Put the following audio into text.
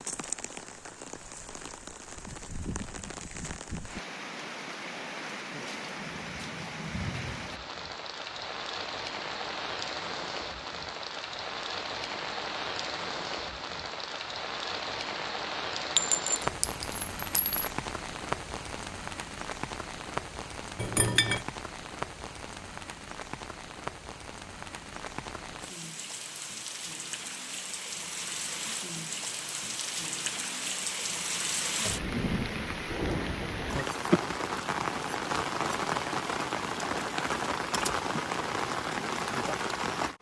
(no speech)